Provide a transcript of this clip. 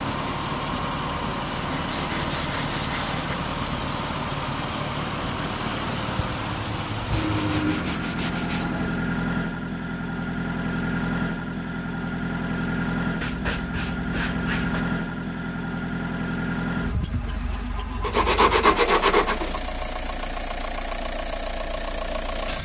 (no speech)